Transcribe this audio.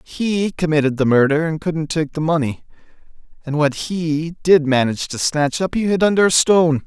He committed the murder and couldn't take the money. And what he did manage to snatch up, he hid under a stone.